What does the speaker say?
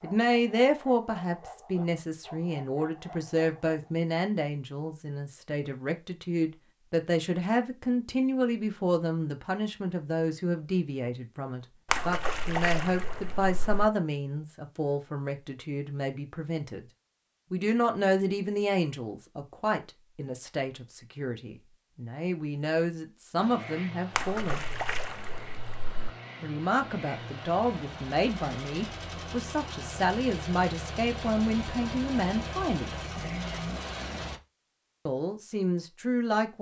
It may therefore perhaps be necessary, in order to preserve both men and angels in a state of rectitude, that they should have continually before them the punishment of those who have deviated from it. But we may hope that by some other means a fall from rectitude may be prevented. We do not know that even the angels are quite in a state of security. Nay, we know that some of them have fallen. The remark about the dog, if made by me, was such a sally as might escape one when painting a man finely. All seems true likewise